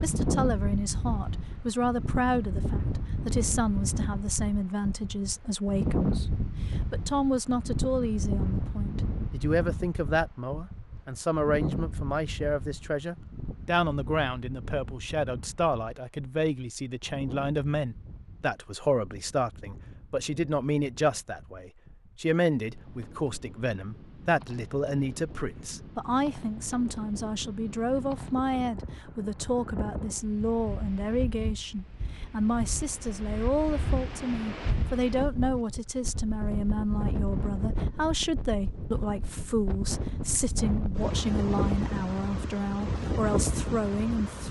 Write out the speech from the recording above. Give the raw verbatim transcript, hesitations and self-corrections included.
Mister Tulliver in his heart was rather proud of the fact that his son was to have the same advantages as Wakem's. But Tom was not at all easy on the point. Did you ever think of that, Moa? And some arrangement for my share of this treasure? Down on the ground in the purple-shadowed starlight I could vaguely see the chained line of men. That was horribly startling, but she did not mean it just that way. She amended, with caustic venom, that little Anita Prince. But I think sometimes I shall be drove off my head with the talk about this law and irrigation, and my sisters lay all the fault to me, for they don't know what it is to marry a man like your brother. How should they? Look like fools, sitting watching a line hour after hour, or else throwing and